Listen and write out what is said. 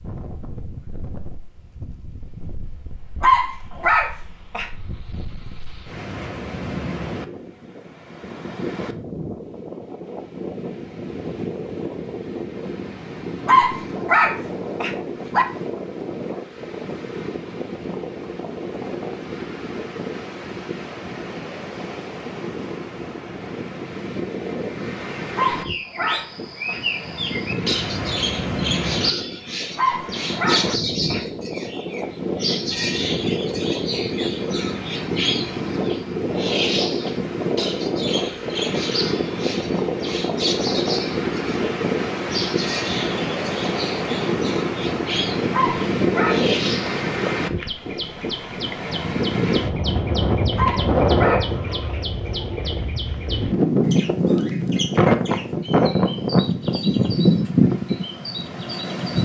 (no speech)